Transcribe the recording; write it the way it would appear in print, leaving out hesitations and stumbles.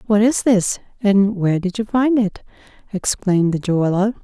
"What is this, and where did you find it?" exclaimed the jeweller.